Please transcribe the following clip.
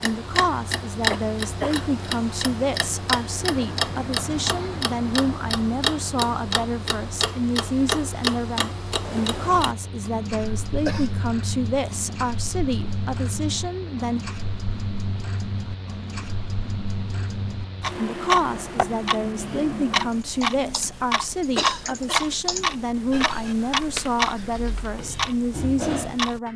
And the cause is that there is lately come to this, our city, a physician than whom I never saw a better versed in diseases and their remedy. And the cause is that there is lately come to this, our city, a physician than... And the cause is that there is lately come to this, our city, a physician than whom I never saw a better versed in diseases and their remedy.